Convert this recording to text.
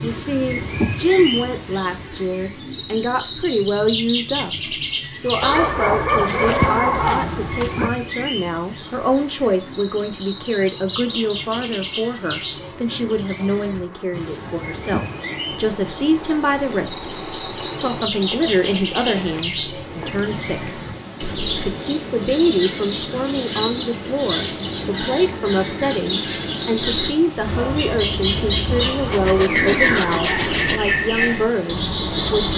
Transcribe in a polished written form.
You see, Jim went last year and got pretty well used up. So I felt as if I ought to take my turn now. Her own choice was going to be carried a good deal farther for her than she would have knowingly carried it for herself. Joseph seized him by the wrist, saw something glitter in his other hand, and turned sick. To keep the baby from squirming onto the floor, the plate from upsetting, and to feed the hungry urchins who stood in a row with open mouths like young birds, was